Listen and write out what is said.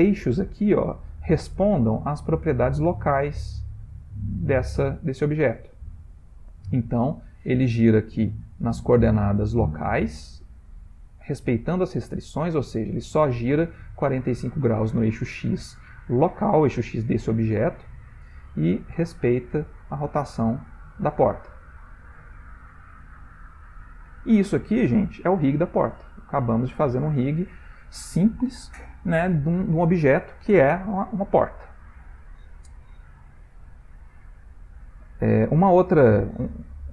eixos aqui, ó, respondam às propriedades locais desse objeto. Então, ele gira aqui nas coordenadas locais, respeitando as restrições, ou seja, ele só gira 45 graus no eixo x local, o eixo x desse objeto, e respeita a rotação da porta. E isso aqui, gente, é o rig da porta. Acabamos de fazer um rig simples, né, de um objeto que é uma porta. Uma outra